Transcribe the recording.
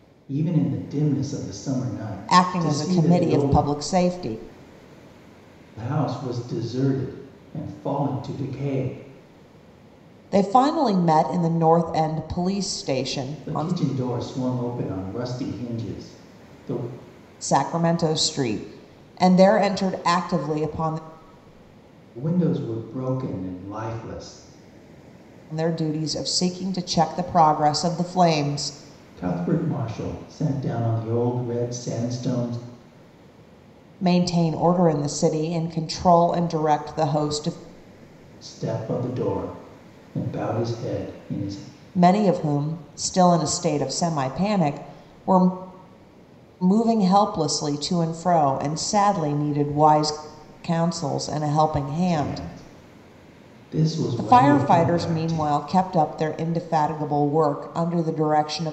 even in the dimness of the summer night, acting as a committee of public safety. The house was deserted and falling to decay. They finally met in the North End police station. The kitchen door swung open on rusty hinges. Sacramento Street, and there entered actively upon the windows were broken and lifeless. Their duties of seeking to check the progress of the flames. Cuthbert Marshall sat down on the old red sandstones, maintain order in the city and control and direct the host of stepped on the door and bowed his head in his many of whom, still in a state of semi-panic, were moving helplessly to and fro and sadly needed wise counsels and a helping hand. The firefighters, meanwhile, kept up their indefatigable work under the direction of